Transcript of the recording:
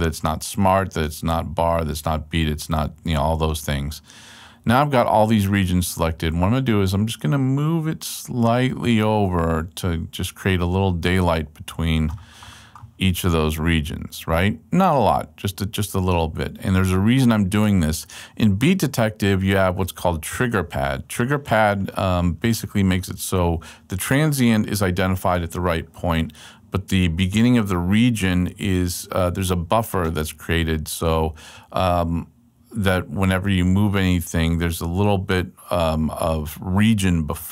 that's not smart, that's not bar, that's not beat, it's not, all those things. Now I've got all these regions selected. What I'm going to do is I'm just going to move it slightly over to just create a little daylight between each of those regions, right? Not a lot, just a little bit. And there's a reason I'm doing this. In Beat Detective, you have what's called trigger pad. Trigger pad basically makes it so the transient is identified at the right point, but the beginning of the region is, there's a buffer that's created so that whenever you move anything, there's a little bit of region before